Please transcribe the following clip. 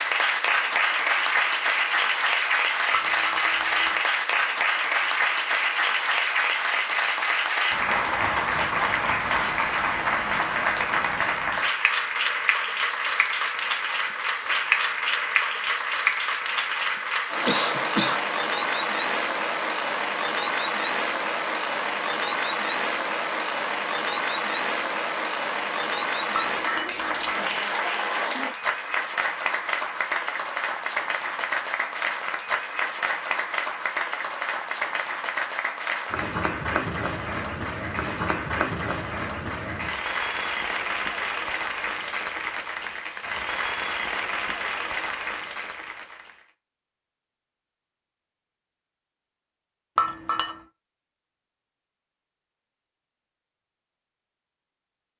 (no speech)